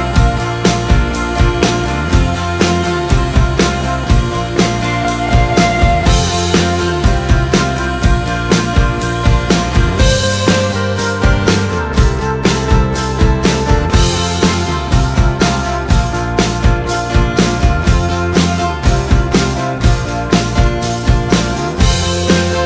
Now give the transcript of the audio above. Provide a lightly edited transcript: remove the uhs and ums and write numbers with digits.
(no speech)